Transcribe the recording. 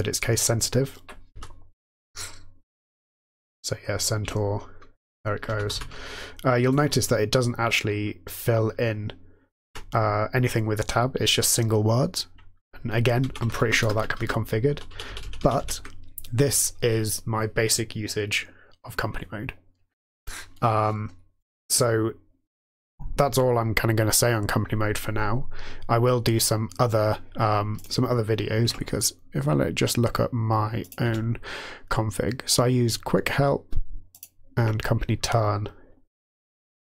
that it's case sensitive. So yeah, Centaur, there it goes. You'll notice that it doesn't actually fill in anything with a tab, it's just single words. And again, I'm pretty sure that can be configured, but this is my basic usage of company mode. So that's all I'm kind of going to say on company mode for now. I will do some other videos, because if I just look at my own config, so I use quick help and company turn